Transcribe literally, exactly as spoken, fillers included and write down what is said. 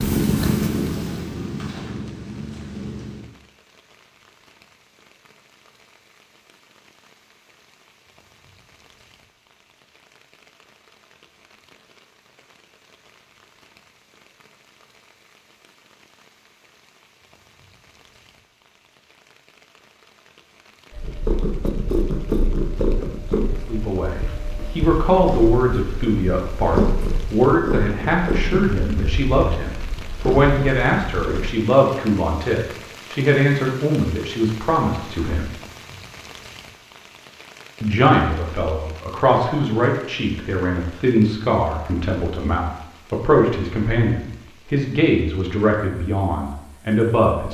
Sleep away. He recalled the words of Thulia of Barth, words that had half assured him that she loved him. For when he had asked her if she loved Kulan Tit, she had answered only that she was promised to him. Giant of a fellow, across whose right cheek there ran a thin scar from temple to mouth, approached his companion. His gaze was directed beyond and above his